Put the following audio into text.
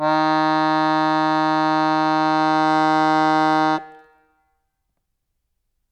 (no speech)